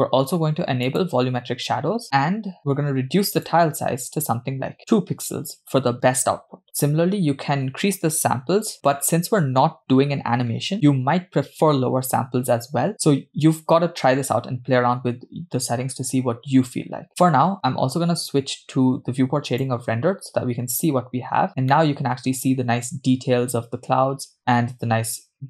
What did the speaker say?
We're also going to enable volumetric shadows, and we're going to reduce the tile size to something like 2 pixels for the best output. Similarly, you can increase the samples, but since we're not doing an animation, you might prefer lower samples as well. So you've got to try this out and play around with the settings to see what you feel like. For now, I'm also going to switch to the viewport shading of rendered so that we can see what we have. And now you can actually see the nice details of the clouds and the nice